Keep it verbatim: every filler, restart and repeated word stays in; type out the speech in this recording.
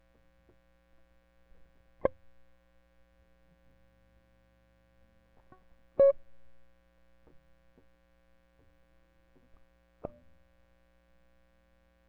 (no speech)